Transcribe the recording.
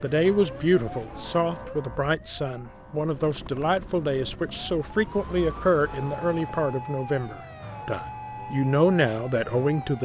The day was beautiful, soft with a bright sun, one of those delightful days which so frequently occur in the early part of November. You know now that owing to the